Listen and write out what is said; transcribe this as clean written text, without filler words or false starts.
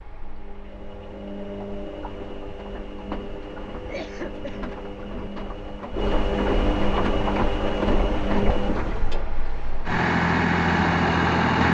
(no speech)